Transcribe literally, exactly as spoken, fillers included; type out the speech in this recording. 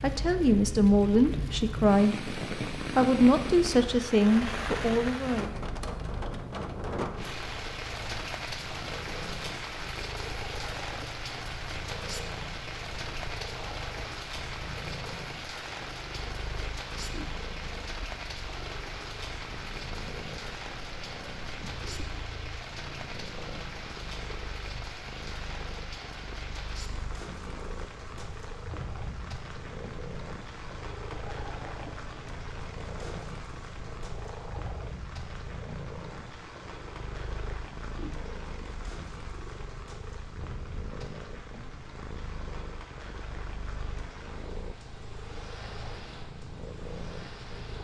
"I tell you, Mister Morland," she cried, "I would not do such a thing for all the world."